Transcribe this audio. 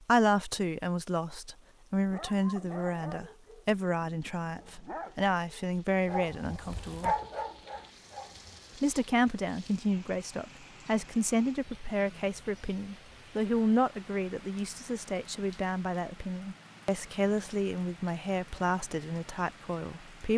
I laughed too and was lost, and we returned to the veranda, Everard in triumph, and I feeling very red and uncomfortable. Mr. Camperdown, continued Greystock, has consented to prepare a case for opinion, though he will not agree that the Eustace estate shall be bound by that opinion. I carelessly and with my hair plastered in a tight coil,